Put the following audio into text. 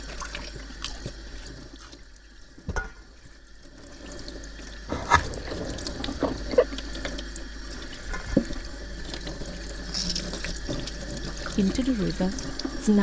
Into the river.